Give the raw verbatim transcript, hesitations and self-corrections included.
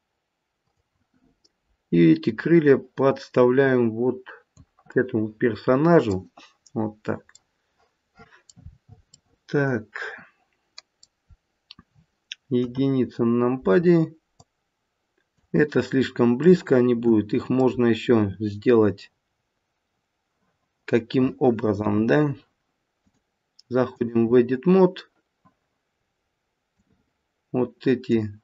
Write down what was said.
И эти крылья подставляем вот к этому персонажу. Вот так. Так. Единица на нампаде. Это слишком близко они будут. Их можно еще сделать каким образом, да? Заходим в Edit Mode. Вот эти